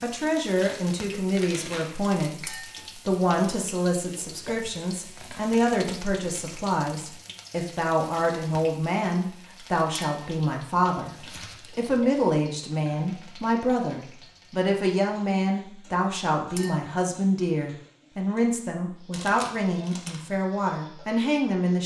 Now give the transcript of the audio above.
A treasurer and 2 committees were appointed, the one to solicit subscriptions and the other to purchase supplies. If thou art an old man, thou shalt be my father. If a middle-aged man, my brother. But if a young man, thou shalt be my husband dear. And rinse them without wringing in fair water, and hang them in the